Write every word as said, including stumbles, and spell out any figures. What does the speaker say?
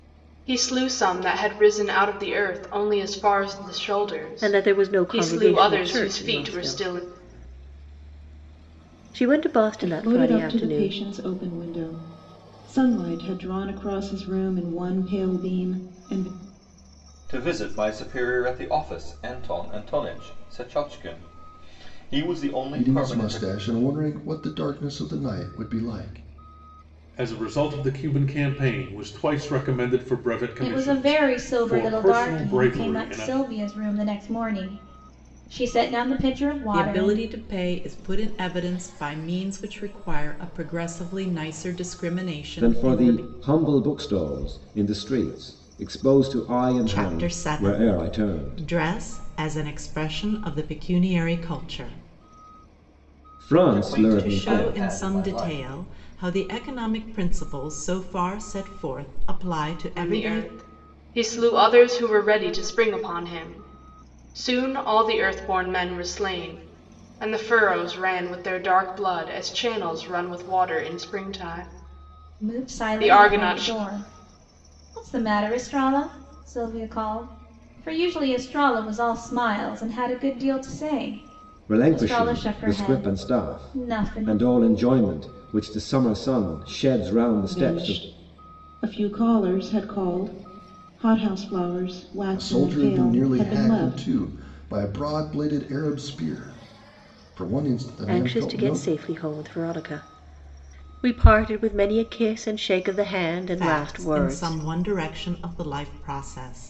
He slew some that had risen out of the earth only as far as the shoulders, and that there was no congregation. He slew others whose feet were still. She went to Boston that Friday afternoon. Floated up to the patient's open window. Sunlight had drawn across his room in one pale beam, and... To visit my superior at the office, Anton Antonich Sechalchkin. He was the only permanent... Eating his mustache and wondering what the darkness of the night would be like. As a result of the Cuban campaign, was twice recommended for brevet commissions. It was a very sober little darky who came up to Sylvia's room the next morning. She set down the pitcher of water. The ability to pay is put in evidence by means which require a progressively nicer discrimination than for the humble bookstores in the streets, exposed to eye and hand where'er I turned. Dress as an expression of the pecuniary culture. France lured me to show in some detail how the economic principles so far set forth apply to every earth. He slew others who were ready to spring upon him. Soon all the earth-born men were slain, and the furrows ran with their dark blood as channels run with water in springtime. Moved silently the Argonaut the door. What's the matter, Estralla? Sylvia called, for usually Estralla was all smiles and had a good deal to say. Relinquishing the scrip and staff, Nothing. and all enjoyment which the summer sun sheds round the steps of... A few callers had called. Hothouse flowers, waxen and pale, had been left. A soldier had been nearly hacked in two by a broad-bladed Arab spear. For one instant, anxious to get safely home with Veronica. We parted with many a kiss and shake of the hand and last words. In some one direction of the life process.